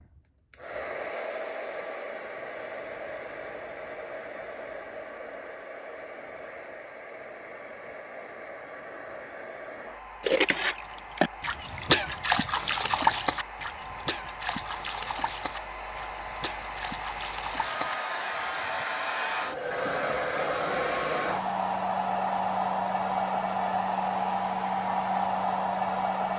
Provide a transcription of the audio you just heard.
(no speech)